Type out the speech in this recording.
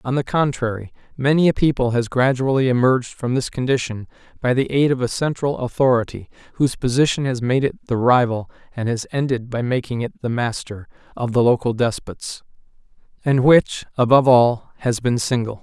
On the contrary, many a people has gradually emerged from this condition by the aid of a central authority, whose position has made it the rival and has ended by making it the master of the local despots, and which, above all, has been single.